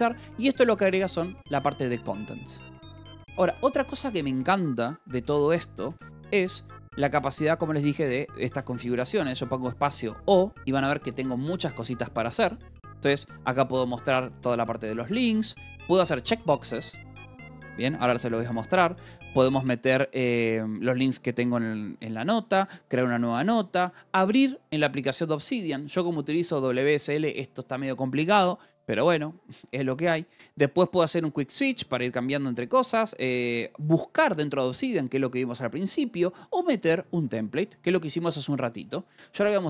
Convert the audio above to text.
estar. Y esto lo que agrega son la parte de contents. Ahora, otra cosa que me encanta de todo esto es la capacidad, como les dije, de estas configuraciones. Yo pongo espacio O y van a ver que tengo muchas cositas para hacer. Entonces, acá puedo mostrar toda la parte de los links. Puedo hacer checkboxes. Bien, ahora se lo voy a mostrar. Podemos meter los links que tengo en la nota, crear una nueva nota, abrir en la aplicación de Obsidian. Yo como utilizo WSL, esto está medio complicado, pero bueno, es lo que hay. Después puedo hacer un quick switch para ir cambiando entre cosas, buscar dentro de Obsidian, que es lo que vimos al principio, o meter un template, que es lo que hicimos hace un ratito. Yo ahora voy a